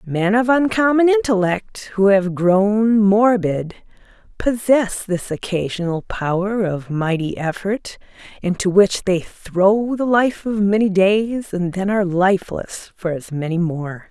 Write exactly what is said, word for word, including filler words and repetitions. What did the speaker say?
Men of uncommon intellect, who have grown morbid, possess this occasional power of mighty effort, into which they throw the life of many days and then are lifeless for as many more.